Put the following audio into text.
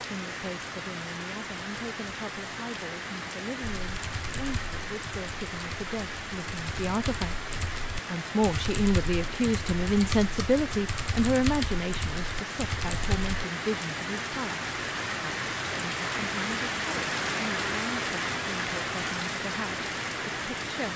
When replaced the dinner in the oven and taken a couple of highballs into the living room, Ainsley was still sitting at the desk, looking at the artefact. Once more she inwardly accused him of insensibility, and her imagination was beset by tormenting visions of his past. How could she think of something he was told, only blind chance bringing her cousin into the house, its picture